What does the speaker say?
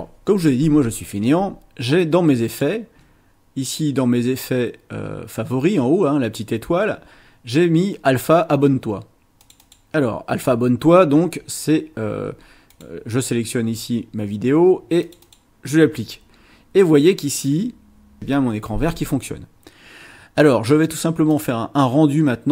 Comme je vous ai dit, moi je suis fainéant, j'ai dans mes effets, ici dans mes effets favoris en haut, la petite étoile, j'ai mis alpha abonne-toi. Alors alpha abonne-toi, donc c'est, je sélectionne ici ma vidéo et je l'applique. Et vous voyez qu'ici, il y a bien mon écran vert qui fonctionne. Alors je vais tout simplement faire un rendu maintenant.